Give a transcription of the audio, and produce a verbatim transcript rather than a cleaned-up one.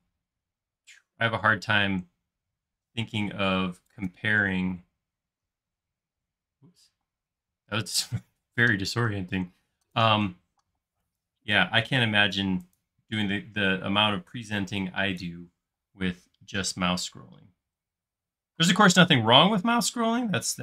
I have a hard time thinking of comparing. Oops, that's very disorienting. Um, yeah, I can't imagine doing the, the amount of presenting I do with just mouse scrolling. There's, of course, nothing wrong with mouse scrolling. That's